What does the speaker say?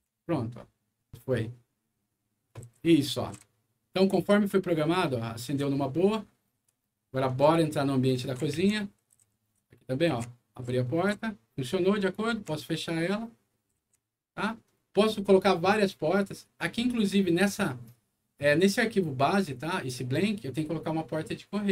Pronto, ó. Foi. Isso, ó. Então, conforme foi programado, ó, acendeu numa boa. Agora, bora entrar no ambiente da cozinha. Aqui também, ó. Abri a porta. Funcionou de acordo. Posso fechar ela. Tá? Posso colocar várias portas. Aqui, inclusive, nesse arquivo base, tá? Esse blank, eu tenho que colocar uma porta de correio.